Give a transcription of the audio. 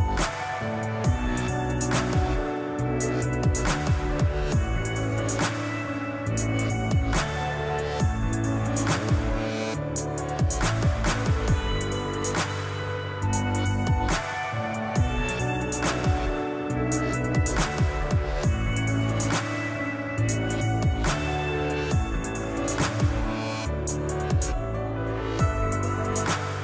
(no speech)